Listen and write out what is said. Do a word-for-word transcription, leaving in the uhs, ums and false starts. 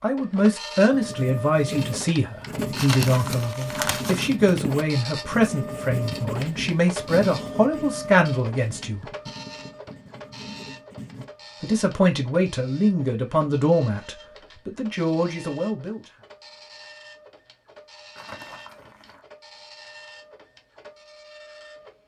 I would most earnestly advise you to see her, pleaded Arthur Lovell. If she goes away in her present frame of mind, she may spread a horrible scandal against you. The disappointed waiter lingered upon the doormat, but the George is a well-built house.